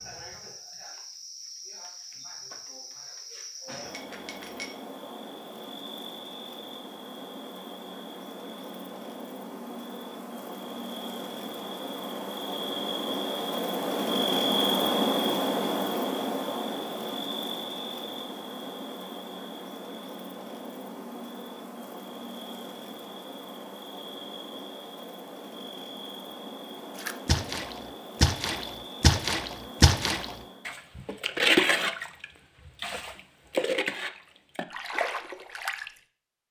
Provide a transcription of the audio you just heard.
(no speech)